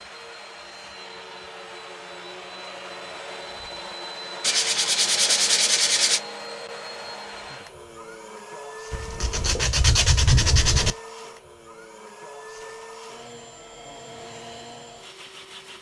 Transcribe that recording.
(no speech)